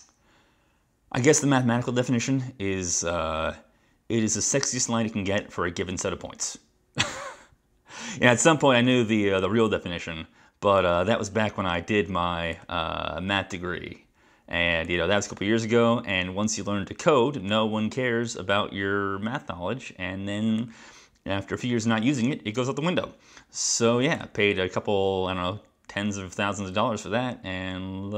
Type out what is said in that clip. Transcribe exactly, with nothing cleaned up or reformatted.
I guess the mathematical definition is uh, it is the sexiest line you can get for a given set of points. Yeah, at some point I knew the uh, the real definition, but uh, that was back when I did my uh, math degree, and you know that was a couple years ago. And once you learn to code, no one cares about your math knowledge, and then after a few years of not using it, it goes out the window. So yeah, I paid a couple, I don't know, tens of thousands of dollars for that, and